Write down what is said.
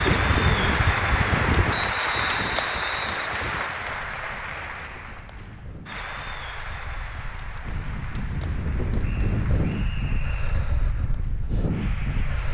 (no speech)